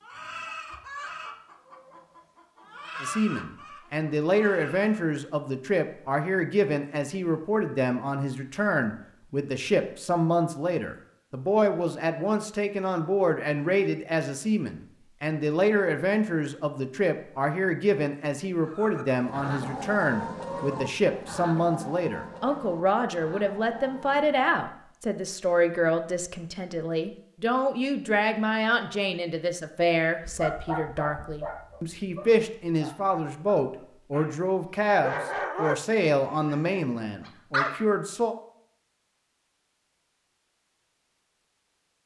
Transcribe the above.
The seaman, and the later adventures of the trip are here given as he reported them on his return with the ship some months later. The boy was at once taken on board and rated as a seaman, and the later adventures of the trip are here given as he reported them on his return with the ship some months later. Uncle Roger would have let them fight it out, said the Story Girl discontentedly. Don't you drag my Aunt Jane into this affair, said Peter darkly. He fished in his father's boat, or drove calves for sale on the mainland, or cured salt